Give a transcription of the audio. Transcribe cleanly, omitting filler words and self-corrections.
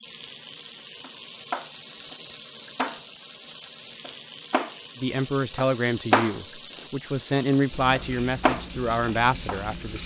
The Emperor's telegram to you, which was sent in reply to your message through our ambassador after the